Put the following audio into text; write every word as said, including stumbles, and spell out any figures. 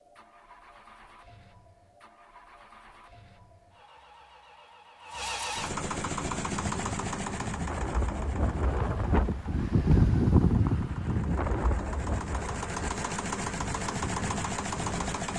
(no speech)